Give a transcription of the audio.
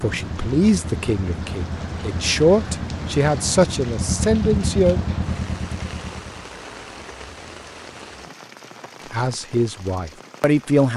for she pleased the king of kings. In short, she had such an ascendancy as his wife. How do you feel